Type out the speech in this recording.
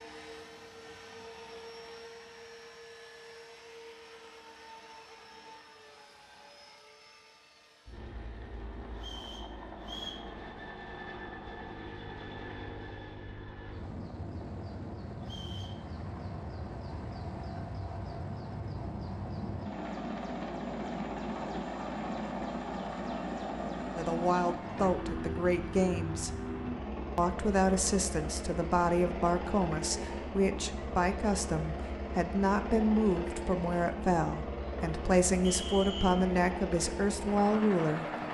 The wild boat at the Great Games walked without assistance to the body of Barcomas, which, by custom, had not been moved from where it fell, and placing his foot upon the neck of his erstwhile ruler,